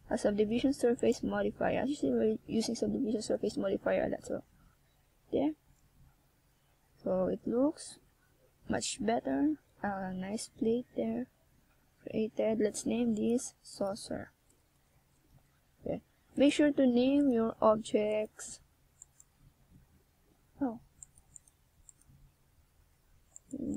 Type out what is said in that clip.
a subdivision surface modifier. Usually we're using subdivision surface modifier, that's all. There. So it looks much better. A nice plate there created. Let's name this saucer. Okay. Make sure to name your objects.